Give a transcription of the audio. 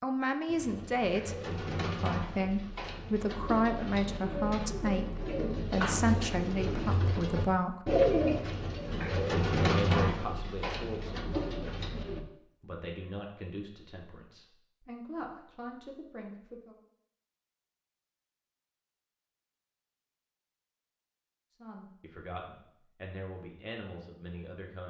Oh, Mammy isn't dead, cried Finn, with a cry that made her heart ache, then Sancho leap up with a bark. They are very possibly a quarrelsome, but they do not conduce to temperance. And Gluck climbed to the brink of the golden sun. Be forgotten, and there will be animals of many other kinds.